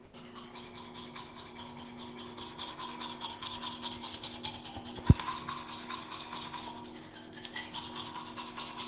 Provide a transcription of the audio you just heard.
(no speech)